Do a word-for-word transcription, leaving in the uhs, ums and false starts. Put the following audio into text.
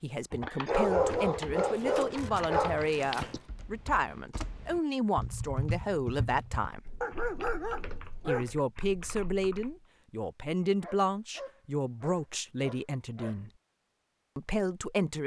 He has been compelled to enter into a little involuntary, uh, retirement. Only once during the whole of that time. Here is your pig, Sir Bladen, your pendant, Blanche, your brooch, Lady Enterdean. Compelled to enter